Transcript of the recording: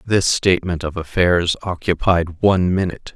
This statement of affairs occupied 1 minute.